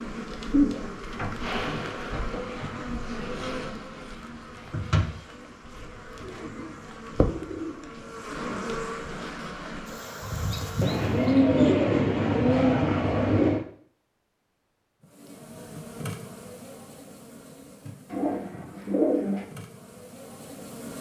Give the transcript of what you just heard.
(no speech)